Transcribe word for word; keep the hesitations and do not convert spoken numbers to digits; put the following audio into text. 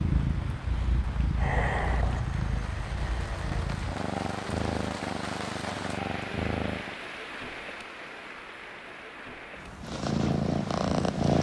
(no speech)